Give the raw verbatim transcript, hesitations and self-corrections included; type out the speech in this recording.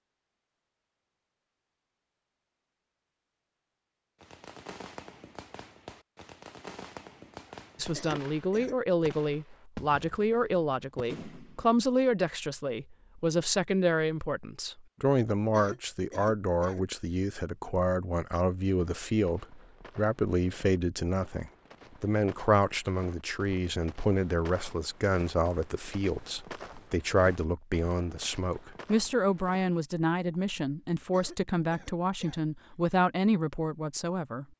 This was done legally or illegally, logically or illogically, clumsily or dexterously, was of secondary importance. During the march, the ardor which the youth had acquired when out of view of the field rapidly faded to nothing. The men crouched among the trees and pointed their restless guns out at the fields. They tried to look beyond the smoke. Mister O'Brien was denied admission and forced to come back to Washington without any report whatsoever.